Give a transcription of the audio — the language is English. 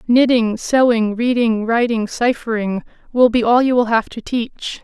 Knitting, sewing, reading, writing, ciphering will be all you will have to teach.